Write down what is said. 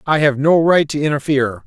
I have no right to interfere.